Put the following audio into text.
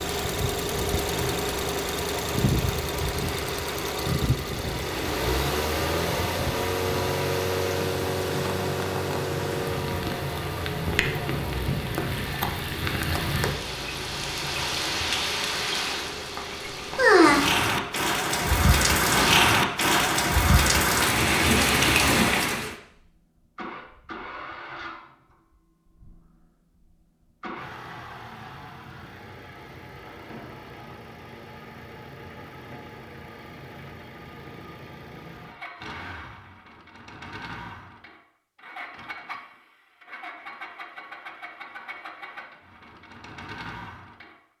(no speech)